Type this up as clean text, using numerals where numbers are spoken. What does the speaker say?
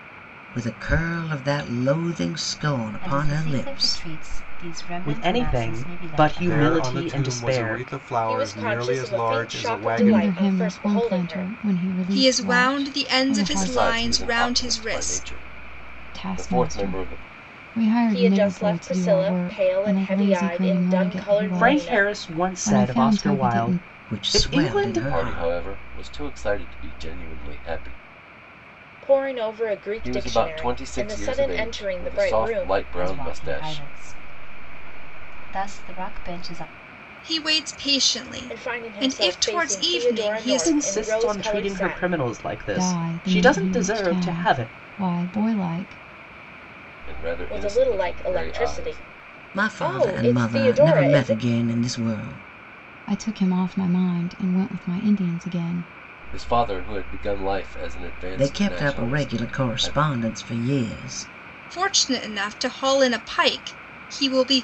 with a curl of that loathing scorn upon her lips. With anything but humility and despair. He was conscious of a faint shock of delight on first beholding her. He has wound the ends of his lines round his wrist. He had just left Priscilla, pale and heavy-eyed in dun-colored. Frank Harris once said of Oscar Wilde, if England... The party, however, was too excited to be genuinely happy. Poring over a Greek dictionary, and the sudden entering the bright room, light brown mustache. Thus the rock bench is up. He waits patiently, and if towards evening he insists on treating her criminals like this, she doesn't deserve to have it. Why, boy-like. Was a little like electricity. My father and mother never met again in this world. I took him off my mind and went with my Indians again. His father, who had begun life as an advanced They kept up a regular correspondence for years. Fortunate enough to haul in a pike, he will be